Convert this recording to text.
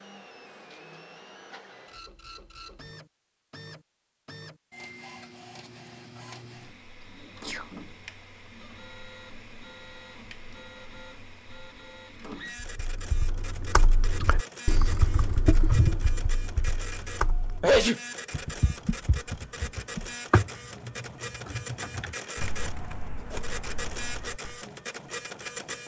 Beijo!